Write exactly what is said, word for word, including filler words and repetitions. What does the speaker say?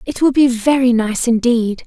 It will be very nice indeed.